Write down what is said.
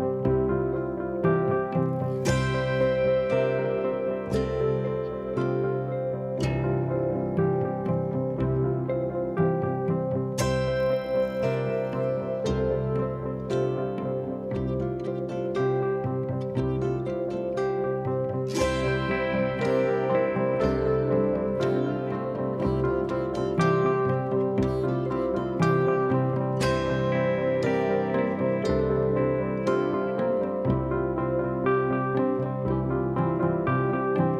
(no speech)